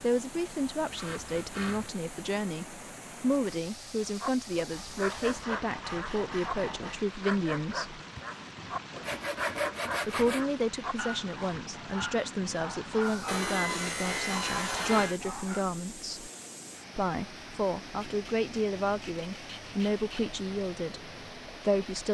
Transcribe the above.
There was a brief interruption this day to the monotony of the journey. Mulready, who was in front of the others, rode hastily back to report the approach of a troop of Indians. Accordingly, they took possession at once, and stretched themselves at full length on the ground in the bright sunshine to dry their dripping garments. For, after a great deal of arguing, the noble creature yielded, though he still